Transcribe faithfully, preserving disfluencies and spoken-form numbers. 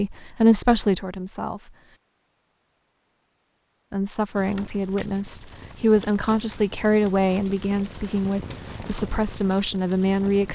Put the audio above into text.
and especially toward himself. And sufferings he had witnessed, he was unconsciously carried away and began speaking with the suppressed emotion of a man re